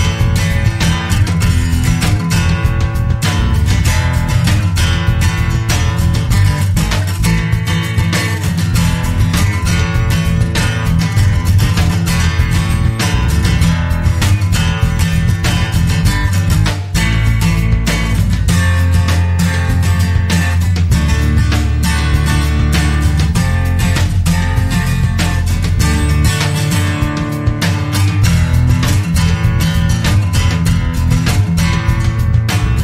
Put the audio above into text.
(no speech)